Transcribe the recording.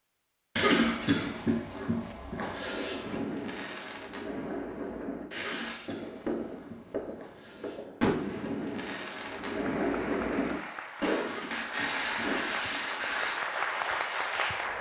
(no speech)